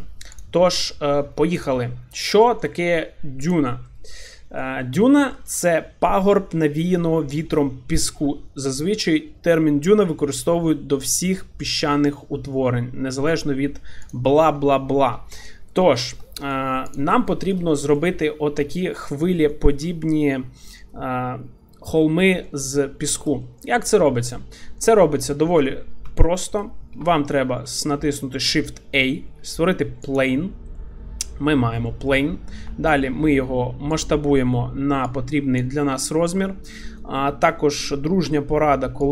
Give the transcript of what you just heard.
Тож, поїхали. Що таке дюна? Дюна – це пагорб навіяного вітром піску. Зазвичай термін дюна використовують до всіх піщаних утворень, незалежно від бла-бла-бла. Тож, нам потрібно зробити отакі хвилеподібні холми з піску. Як це робиться? Це робиться доволі просто. Вам треба натиснути Shift-A, створити plane. Ми маємо plane. Далі ми його масштабуємо на потрібний для нас розмір. Також дружня порада, коли